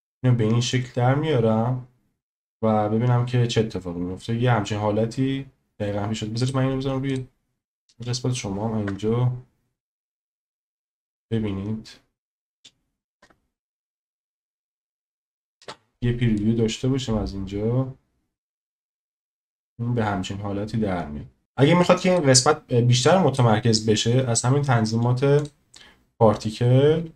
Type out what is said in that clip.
اینو به این شکل در میارم و ببینم که چه اتفاقی میفته. یه همچین حالتی دقیقاً میشد. بذارید من اینو بذارم روی قسمت شما هم اینجا ببینید. یه پریویو داشته باشم از اینجا. این به همچین حالتی در میاد. اگه میخواد که این قسمت بیشتر متمرکز بشه از همین تنظیمات پارتیکل